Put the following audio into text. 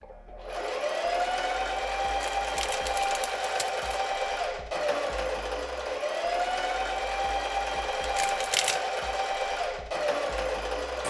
(no speech)